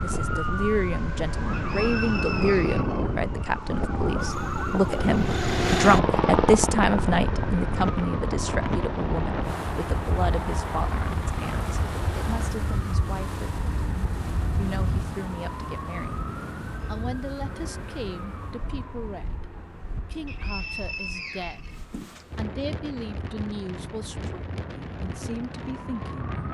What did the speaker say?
This is delirium, gentlemen. Raving delirium, cried the captain of police. Look at him, drunk at this time of night in the company of a disreputable woman, with the blood of his father on his hands. It must have been his wife that you know he threw me up to get married. And when the letters came, the people read, King Arthur is dead, and they believed the news was true, and seemed to be thinking,